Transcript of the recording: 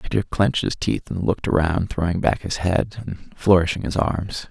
Edgar clenched his teeth and looked around, throwing back his head and flourishing his arms.